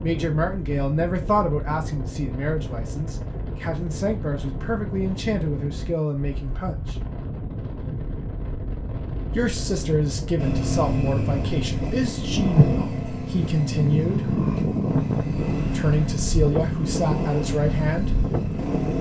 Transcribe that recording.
Major Martingale never thought about asking to see the marriage license. Captain Cinquebars was perfectly enchanted with her skill in making punch. Your sister is given to self-mortification, is she not? He continued, turning to Celia, who sat at his right hand.